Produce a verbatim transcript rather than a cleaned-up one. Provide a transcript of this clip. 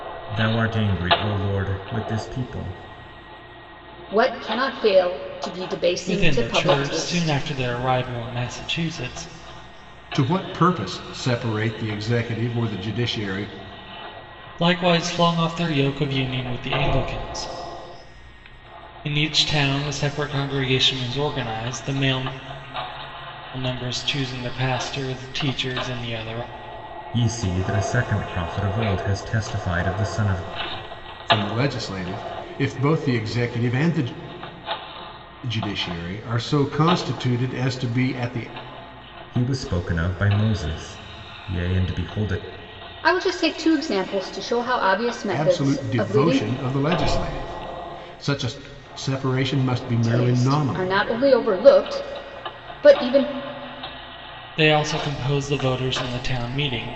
Thou art angry, O Lord, with this people. What cannot fail to be debasing Within to the public church, soon after their arrival in Massachusetts. To what purpose separate the executive or the judiciary? Likewise flung off their yoke of union with the Anglicans. In each town a separate congregation was organized, the male numbers choosing the pastor, the teachers, and the other. Ye see that a second prophet of old has testified of the Son of God. From the legislative, if both the executive and the judiciary are so constituted as to be at the... He was spoken of by Moses, yea, and behold it. I will just take two examples to show how obvious methods absolute devotion of, of the legislative. Such a separation must be merely nominal. Are not only overlooked, but even... They also compose the voters in the town meeting.